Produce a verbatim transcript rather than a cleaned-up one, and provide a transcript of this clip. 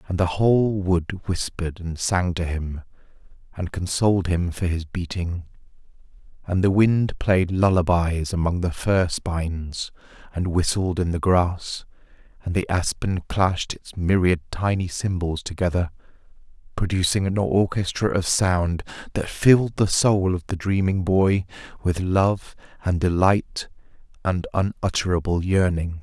And the whole wood whispered and sang to him, and consoled him for his beating. And the wind played lullabies among the fir spines, and whistled in the grass, and the aspen clashed its myriad tiny cymbals together, producing an orchestra of sound that filled the soul of the dreaming boy with love and delight and unutterable yearning.